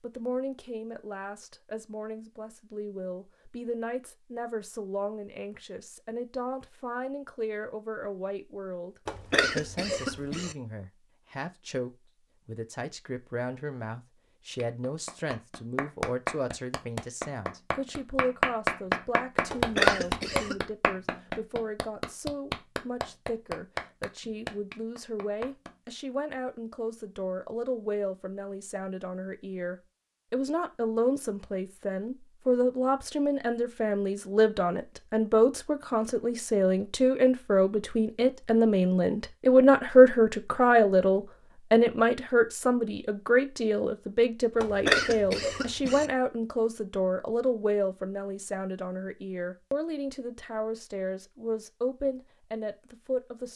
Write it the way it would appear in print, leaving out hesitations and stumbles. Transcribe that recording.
But the morning came at last, as mornings blessedly will be, the nights never so long and anxious, and it dawned fine and clear over a white world. Her senses were leaving her. Half choked, with a tight grip round her mouth, she had no strength to move or to utter the faintest sound. Could she pull across those black 2 miles between the dippers before it got so much thicker that she would lose her way? As she went out and closed the door, a little wail from Nellie sounded on her ear. It was not a lonesome place then, for the lobstermen and their families lived on it, and boats were constantly sailing to and fro between it and the mainland. It would not hurt her to cry a little, and it might hurt somebody a great deal if the Big Dipper light failed. As she went out and closed the door, a little wail from Nellie sounded on her ear. The door leading to the tower stairs was open, and at the foot of the